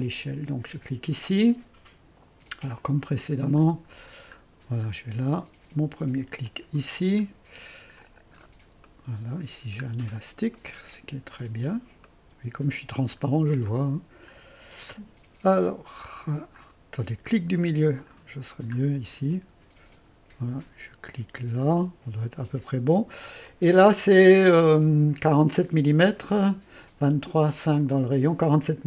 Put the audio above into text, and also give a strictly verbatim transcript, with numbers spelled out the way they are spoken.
l'échelle. Donc je clique ici. Alors comme précédemment, voilà, j'ai là mon premier clic ici. Voilà, ici j'ai un élastique, ce qui est très bien. Et comme je suis transparent, je le vois. Hein. Alors, attendez, clic du milieu, je serai mieux ici. Voilà, je clique là, on doit être à peu près bon. Et là, c'est euh, quarante-sept millimètres, vingt-trois virgule cinq dans le rayon, quarante-sept